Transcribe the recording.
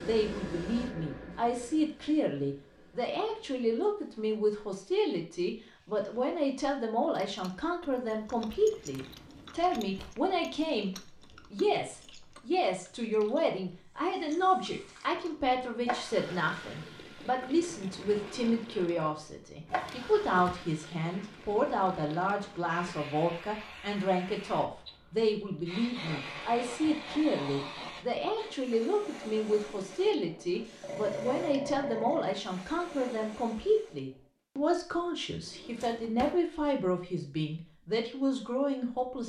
They would believe me. I see it clearly. They actually look at me with hostility, but when I tell them all, I shall conquer them completely. Tell me, when I came, yes, to your wedding, I had an object. Akim Petrovich said nothing, but listened with timid curiosity. He put out his hand, poured out a large glass of vodka, and drank it off. They will believe me. I see it clearly. They actually look at me with hostility, but when I tell them all, I shall conquer them completely. He was conscious, he felt in every fiber of his being, that he was growing hopelessly